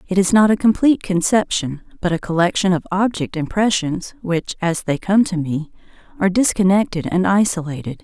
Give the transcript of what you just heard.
It is not a complete conception, but a collection of object impressions which, as they come to me, are disconnected and isolated.